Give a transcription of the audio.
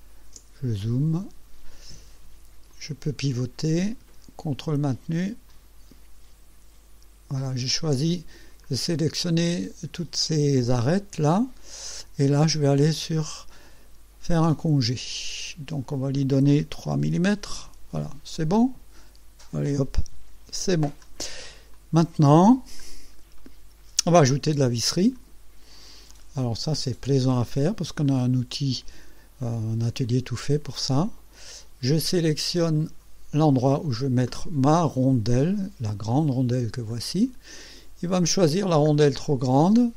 Je zoome. Je peux pivoter. CTRL maintenu. Voilà, j'ai choisi de sélectionner toutes ces arêtes là. Et là, je vais aller sur faire un congé. Donc, on va lui donner 3 mm. Voilà, c'est bon. Allez, hop, c'est bon. Maintenant, on va ajouter de la visserie. Alors ça, c'est plaisant à faire parce qu'on a un outil, un atelier tout fait pour ça. Je sélectionne l'endroit où je vais mettre ma rondelle, la grande rondelle que voici. Il va me choisir la rondelle trop grande.